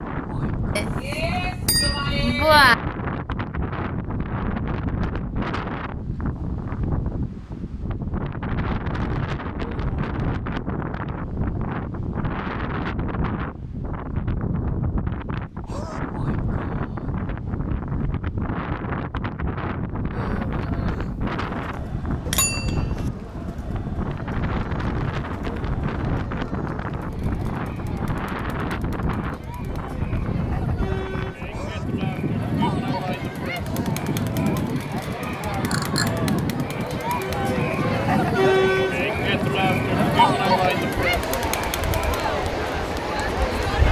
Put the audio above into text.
Boa.